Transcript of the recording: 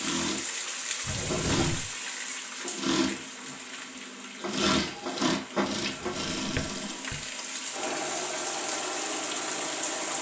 (no speech)